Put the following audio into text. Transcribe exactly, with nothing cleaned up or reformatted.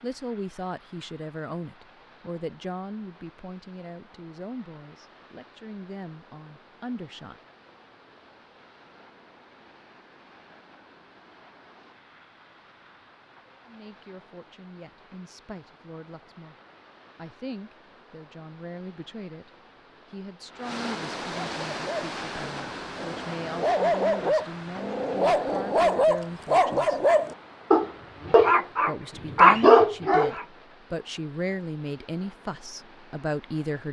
Little we thought he should ever own it, or that John would be pointing it out to his own boys, lecturing them on undershot. Make your fortune yet, in spite of Lord Luxmore. I think, though John rarely betrayed it, he had strong motives preventing his future family, which may often be noticed in men who have carved their own fortunes. What was to be done, she did, but she rarely made any fuss about either her